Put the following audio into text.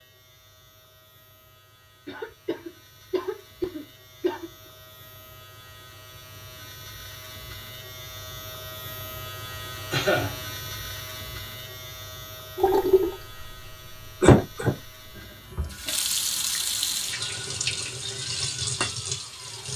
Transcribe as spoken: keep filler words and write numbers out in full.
(no speech)